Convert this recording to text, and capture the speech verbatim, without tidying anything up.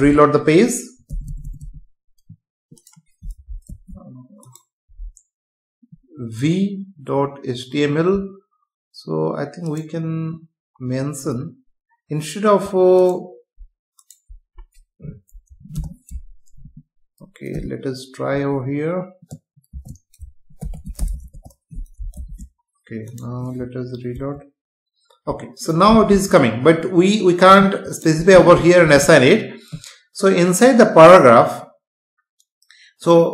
Reload the page. v.html. So I think we can mention instead of uh, okay, let us try over here. Okay, now let us reload. Okay, so now it is coming, but we we can't specify over here and assign it. So inside the paragraph, so